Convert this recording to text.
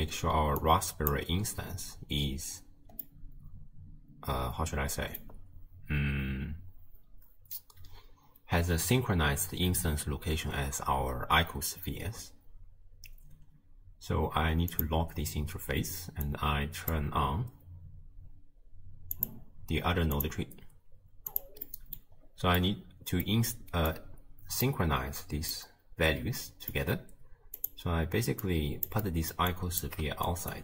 make sure our Raspberry instance is, how should I say, has a synchronized instance location as our icospheres. So I need to lock this interface and I turn on the other node tree. So I need to synchronize these values together. So I basically put this icosphere outside.